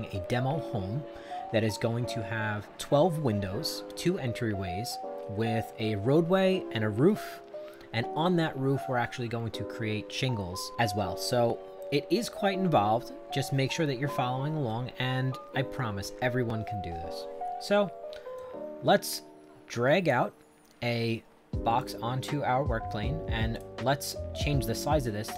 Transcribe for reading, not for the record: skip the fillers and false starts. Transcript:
a demo home that is going to have 12 windows, 2 entryways with a roadway and a roof. And on that roof, we're actually going to create shingles as well. So it is quite involved. Just make sure that you're following along, and I promise everyone can do this. So let's drag out a box onto our work plane, and let's change the size of this